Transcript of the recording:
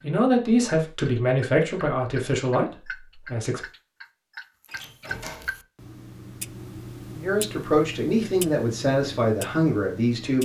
You know that these have to be manufactured by Artificial Light? Nearest approach to anything that would satisfy the hunger of these two